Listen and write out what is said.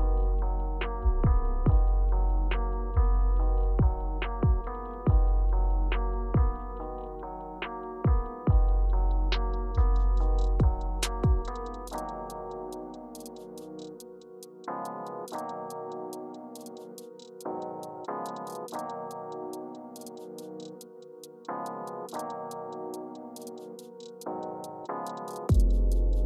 (no speech)